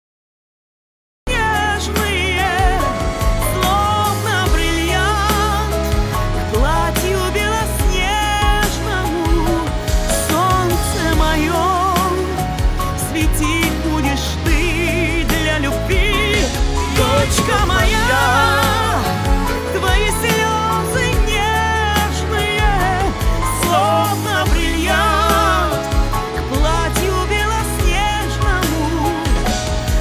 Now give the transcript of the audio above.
(no speech)